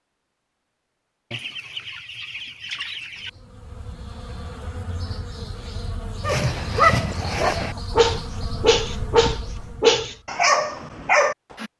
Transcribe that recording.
(no speech)